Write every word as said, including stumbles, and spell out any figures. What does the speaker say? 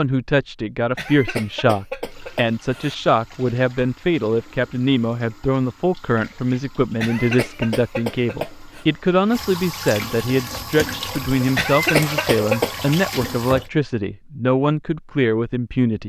who touched it got a fearsome shock, and such a shock would have been fatal if Captain Nemo had thrown the full current from his equipment into this conducting cable. It could honestly be said that he had stretched between himself and his assailants a network of electricity no one could clear with impunity.